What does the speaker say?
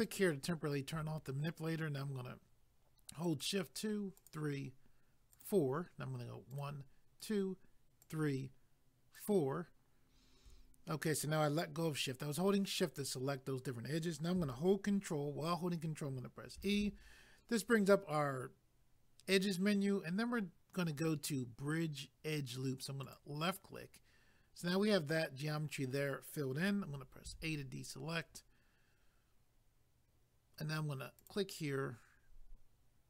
Click here to temporarily turn off the manipulator. Now I'm going to hold Shift 2, 3, 4. Now I'm going to go 1, 2, 3, 4. Okay, so now I let go of Shift. I was holding Shift to select those different edges. Now I'm going to hold Control. While holding Control, I'm going to press E. This brings up our Edges menu, and then we're going to go to Bridge Edge Loop. So I'm going to left click. So now we have that geometry there filled in. I'm going to press A to deselect. And now I'm going to click here